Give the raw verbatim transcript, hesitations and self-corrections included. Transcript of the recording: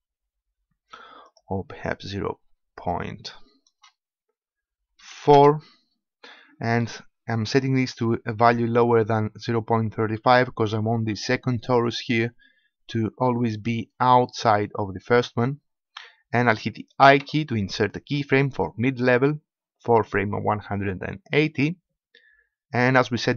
or perhaps zero point four, and I'm setting this to a value lower than zero point three five because I want the second torus here to always be outside of the first one. And I'll hit the I key to insert a keyframe for mid-level for frame one hundred eighty. And as we said